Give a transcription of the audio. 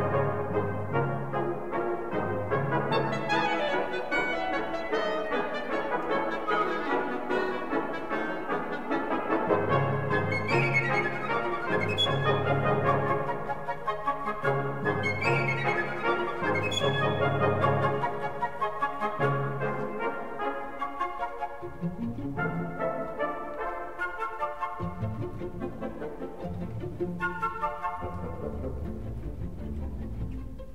(no speech)